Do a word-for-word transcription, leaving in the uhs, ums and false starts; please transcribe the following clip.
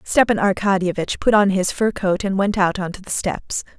Stepan Arkadyevitch put on his fur coat and went out onto the steps.